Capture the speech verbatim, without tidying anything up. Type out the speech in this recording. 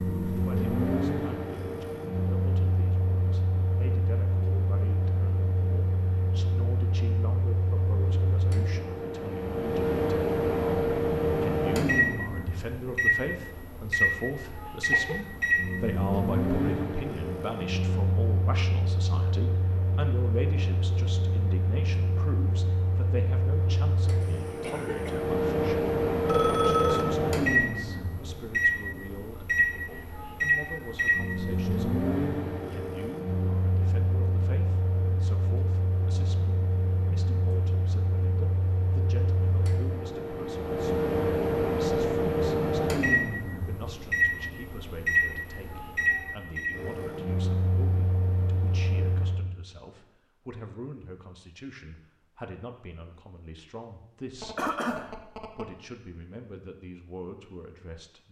Defender of the faith, and so forth, assist me? They are by public opinion banished from all rational society, and your ladyship's just indignation proves that they have no chance of being tolerated by fashion. Her spirits were real and equable, and never was her conversation so bad. Yet you, who are a defender of the faith, and so forth, assist me? Mister Morton, said Belinda, the gentleman on whom Mister Percy was so Missus Phillips, the nostrums which keepers rated her to take, and the immoderate use of opium to which she accustomed herself, would have ruined her constitution had it not been uncommonly strong. This, but it should be remembered that these words were addressed